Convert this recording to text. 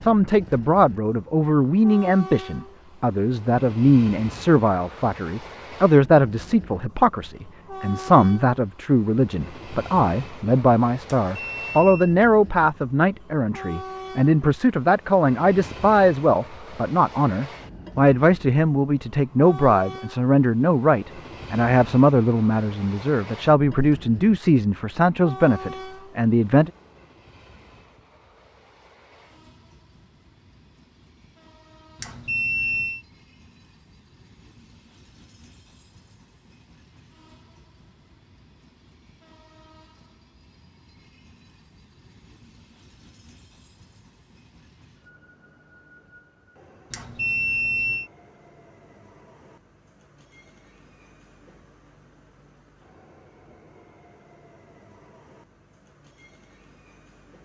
Some take the broad road of overweening ambition, others that of mean and servile flattery, others that of deceitful hypocrisy, and some that of true religion. But I, led by my star, follow the narrow path of knight-errantry, and in pursuit of that calling I despise wealth, but not honor. My advice to him will be to take no bribe and surrender no right, and I have some other little matters in reserve that shall be produced in due season for Sancho's benefit, and the advent